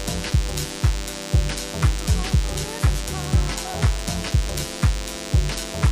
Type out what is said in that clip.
(no speech)